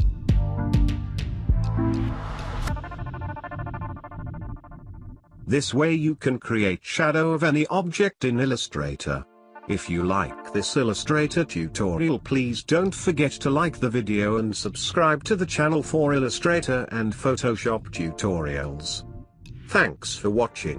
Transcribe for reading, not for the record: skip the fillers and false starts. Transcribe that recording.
This way you can create shadow of any object in Illustrator. If you like this Illustrator tutorial, please don't forget to like the video and subscribe to the channel for Illustrator and Photoshop tutorials. Thanks for watching.